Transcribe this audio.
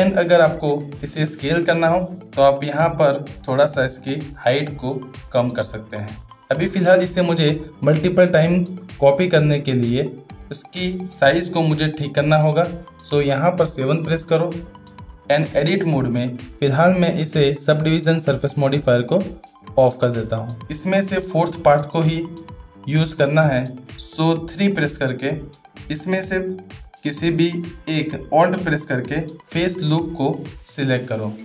अगर आपको इसे स्केल करना हो तो आप यहाँ पर थोड़ा सा इसकी हाइट को कम कर सकते हैं। अभी फ़िलहाल इसे मुझे मल्टीपल टाइम कॉपी करने के लिए उसकी साइज़ को मुझे ठीक करना होगा। सो यहाँ पर 7 प्रेस करो एंड एडिट मोड में फ़िलहाल मैं इसे सब डिवीज़न सरफेस मॉडिफायर को ऑफ कर देता हूँ। इसमें से 4th पार्ट को ही यूज़ करना है। सो 3 प्रेस करके इसमें से किसी भी एक ऑल्ट प्रेस करके फेस लूप को सिलेक्ट करो।